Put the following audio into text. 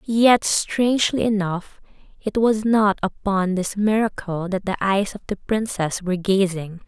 Yet, strangely enough, it was not upon this miracle that the eyes of the princess were gazing.